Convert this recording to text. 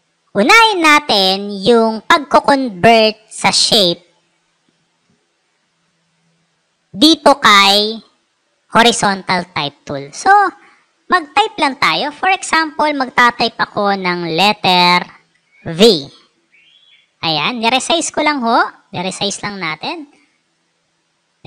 Unahin natin yung pagko-convert sa shape dito kay horizontal type tool. So, mag-type lang tayo. For example, magta-type ako ng letter V. Ayan, niresize ko lang ho. Niresize lang natin.